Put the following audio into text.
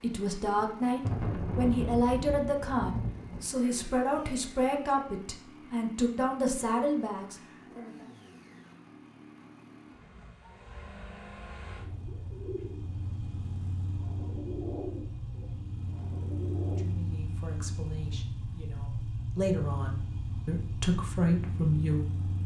It was dark night when he alighted at the cart, so he spread out his prayer carpet and took down the saddlebags. For explanation, later on, it took fright from you.